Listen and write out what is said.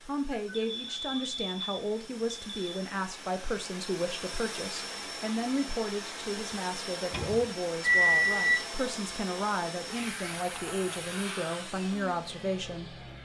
Pompey gave each to understand how old he was to be when asked by persons who wished to purchase, and then reported to his master that the old boys were all right. Persons can arrive at anything like the age of a Negro by mere observation,